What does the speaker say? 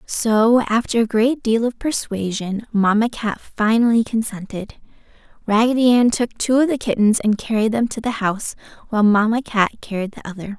So, after a great deal of persuasion, Mama Cat finally consented. Raggedy Ann took 2 of the kittens and carried them to the house, while Mama Cat carried the other.